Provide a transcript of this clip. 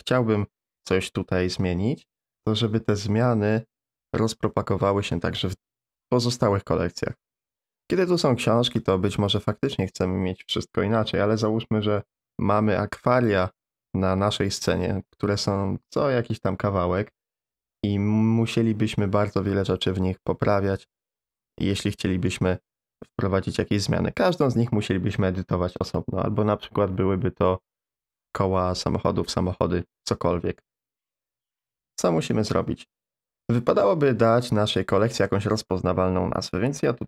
chciałbym coś tutaj zmienić, to żeby te zmiany rozpropagowały się także w pozostałych kolekcjach. Kiedy tu są książki, to być może faktycznie chcemy mieć wszystko inaczej, ale załóżmy, że mamy akwaria na naszej scenie, które są co jakiś tam kawałek i musielibyśmy bardzo wiele rzeczy w nich poprawiać, jeśli chcielibyśmy wprowadzić jakieś zmiany. Każdą z nich musielibyśmy edytować osobno, albo na przykład byłyby to koła samochodów, samochody, cokolwiek. Co musimy zrobić? Wypadałoby dać naszej kolekcji jakąś rozpoznawalną nazwę, więc ja tu